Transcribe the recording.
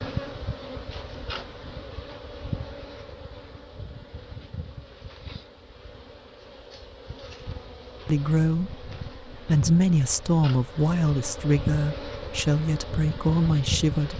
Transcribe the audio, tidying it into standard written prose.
Grow, and many a storm of wildest rigour shall yet break all my shivered